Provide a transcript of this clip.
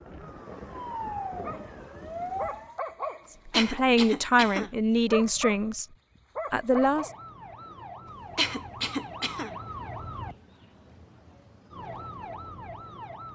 and playing the tyrant in leading strings. At the last...